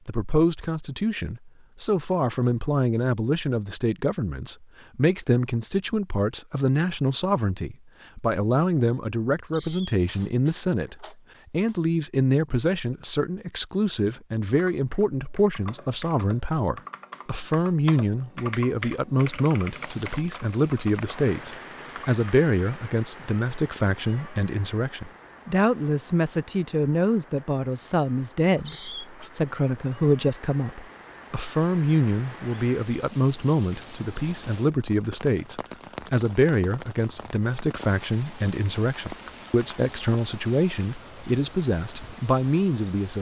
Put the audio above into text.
The proposed Constitution, so far from implying an abolition of the state governments, makes them constituent parts of the national sovereignty by allowing them a direct representation in the Senate, and leaves in their possession certain exclusive and very important portions of sovereign power. A firm union will be of the utmost moment to the peace and liberty of the states, as a barrier against domestic faction and insurrection. Doubtless Messer-Tito knows that Bardo's son is dead, said Kronika, who had just come up. A firm union will be of the utmost moment to the peace and liberty of the states, as a barrier against domestic faction and insurrection. Its external situation it is possessed by means of the association.